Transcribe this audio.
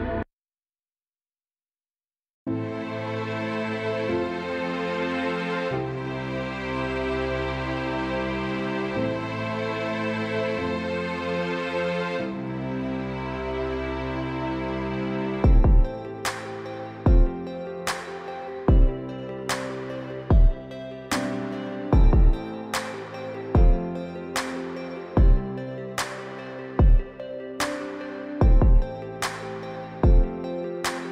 (no speech)